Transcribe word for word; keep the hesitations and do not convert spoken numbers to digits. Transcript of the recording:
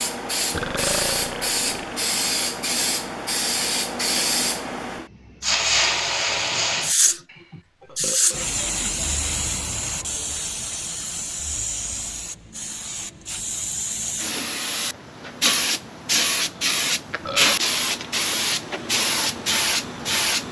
(no speech)